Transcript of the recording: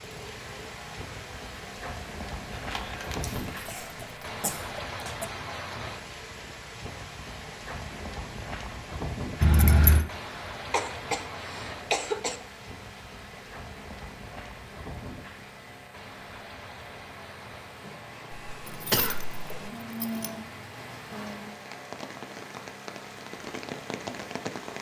(no speech)